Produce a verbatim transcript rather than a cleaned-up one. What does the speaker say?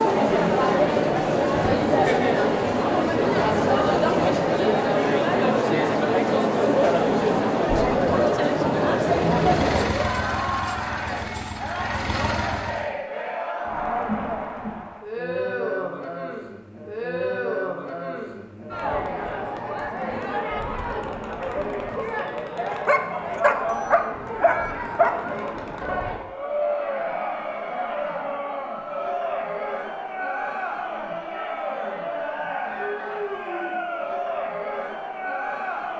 (no speech)